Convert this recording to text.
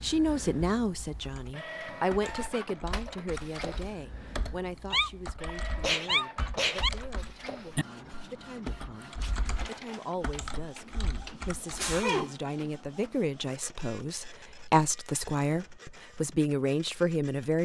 She knows it now, said Johnny. I went to say goodbye to her the other day, when I thought she was going to be married. But Dale, the time will come. The time always does come. Mrs. Hurley is dining at the vicarage, I suppose? Asked the squire. Was being arranged for him in a very